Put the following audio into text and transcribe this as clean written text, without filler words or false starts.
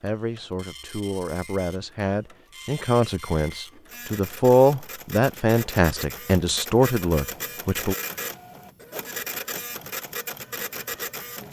every sort of tool or apparatus had, in consequence, to the full, that fantastic and distorted look which